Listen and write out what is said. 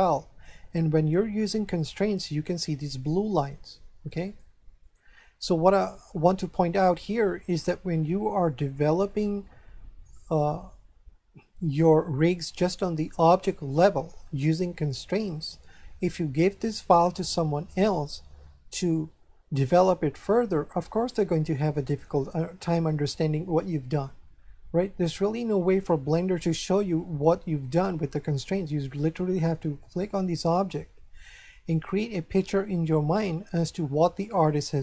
well. And when you're using constraints, you can see these blue lines, okay? So what I want to point out here is that when you are developing your rigs just on the object level using constraints, if you give this file to someone else to develop it further, of course they're going to have a difficult time understanding what you've done, right? There's really no way for Blender to show you what you've done with the constraints. You literally have to click on this object and create a picture in your mind as to what the artist has